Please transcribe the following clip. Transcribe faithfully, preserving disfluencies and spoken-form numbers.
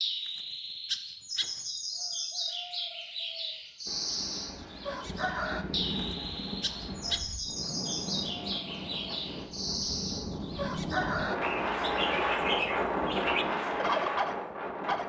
(no speech)